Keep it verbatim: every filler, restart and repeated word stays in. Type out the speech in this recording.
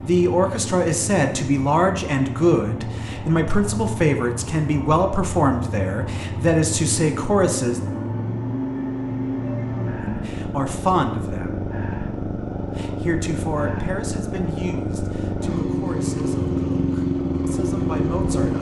The orchestra is said to be large and good, and my principal favorites can be well performed there, that is to say, choruses are fond of them. Heretofore, Paris has been used to the choruses of by Mozart.